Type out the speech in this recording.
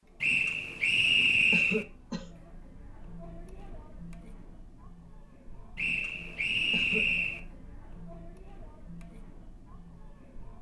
(no speech)